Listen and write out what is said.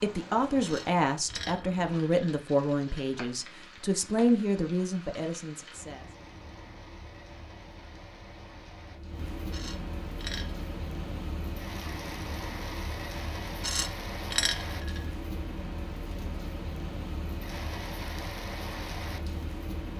If the authors were asked, after having written the foregoing pages, to explain here the reason for Edison's success,